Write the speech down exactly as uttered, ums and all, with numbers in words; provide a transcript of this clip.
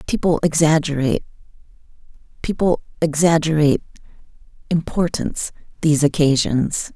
people exaggerate. People exaggerate importance these occasions.